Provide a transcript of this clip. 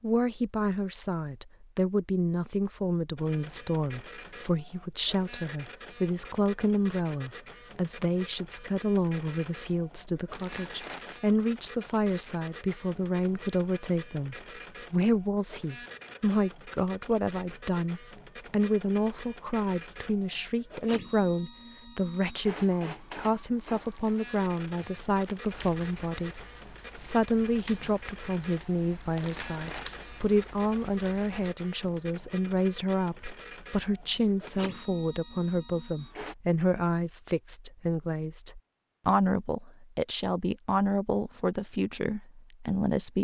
Were he by her side, there would be nothing formidable in the storm, for he would shelter her with his cloak and umbrella, as they should scud along over the fields to the cottage, and reach the fireside before the rain could overtake them. Where was he? My God, what have I done? And with an awful cry, between a shriek and a groan, the wretched man cast himself upon the ground by the side of the fallen body. Suddenly he dropped upon his knees by her side, put his arm under her head and shoulders, and raised her up, but her chin fell forward upon her bosom, and her eyes fixed and glazed. "Honorable, it shall be honorable for the future, and let us be